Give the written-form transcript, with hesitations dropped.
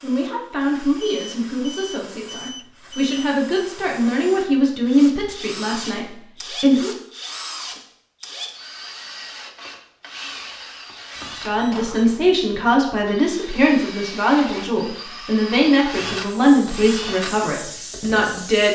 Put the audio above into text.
When we have found who he is and who his associates are, we should have a good start in learning what he was doing in Pitt Street last night. God, the sensation caused by the disappearance of this valuable jewel and the vain efforts of the London police to recover it. Not dead.